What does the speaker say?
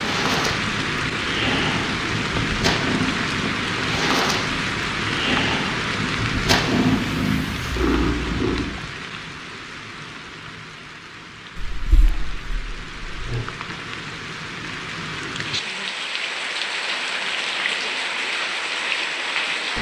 (no speech)